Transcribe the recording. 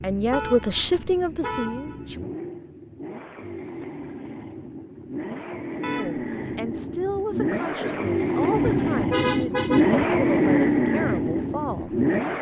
And yet, with a shifting of the scene, and still with a consciousness all the time that she had been killed by that terrible fall.